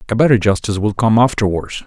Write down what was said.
Cabaret justice will come afterwards.